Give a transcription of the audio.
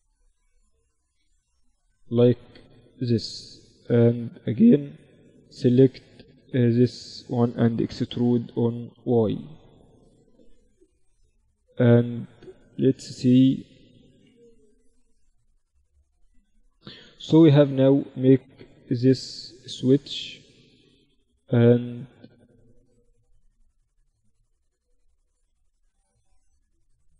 like this, and again select this one and extrude on Y. And let's see. So we have now make this switch, and